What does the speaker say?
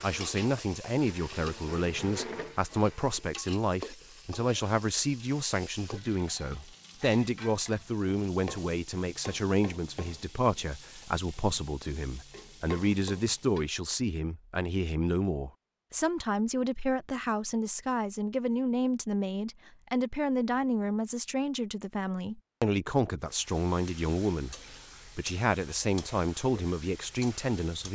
I shall say nothing to any of your clerical relations as to my prospects in life until I shall have received your sanction for doing so." Then Dick Ross left the room and went away to make such arrangements for his departure as were possible to him, and the readers of this story shall see him and hear him no more. Sometimes he would appear at the house in disguise and give a new name to the maid, and appear in the dining room as a stranger to the family. He finally conquered that strong-minded young woman, but she had at the same time told him of the extreme tenderness of